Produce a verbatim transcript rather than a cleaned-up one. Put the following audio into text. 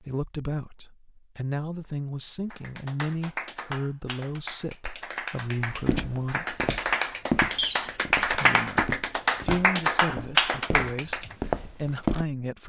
They looked about, and now the thing was sinking, and Minnie heard the low sip of the encroaching water. Feeling the set of it at the waist, and eyeing it for